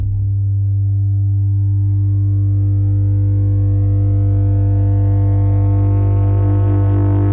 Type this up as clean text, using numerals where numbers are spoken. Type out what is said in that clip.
(no speech)